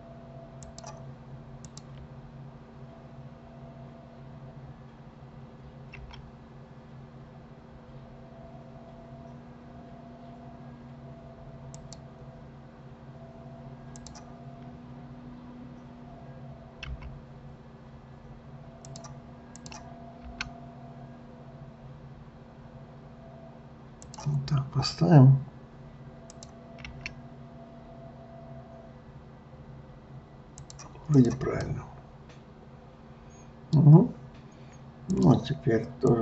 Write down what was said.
Так, поставим. Вроде правильно. Угу. Ну, теперь тоже.